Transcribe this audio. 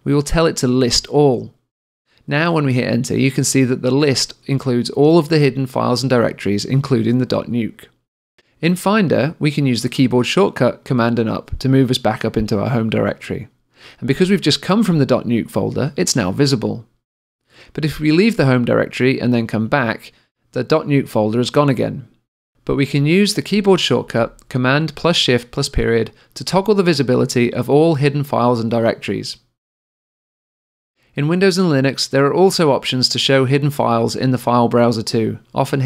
we will tell it to list all. Now when we hit enter, you can see that the list includes all of the hidden files and directories, including the .nuke. In Finder, we can use the keyboard shortcut Command and Up to move us back up into our home directory. And because we've just come from the .nuke folder, it's now visible. But if we leave the home directory and then come back, the .nuke folder is gone again. But we can use the keyboard shortcut Command + Shift + period to toggle the visibility of all hidden files and directories. In Windows and Linux, there are also options to show hidden files in the file browser too, often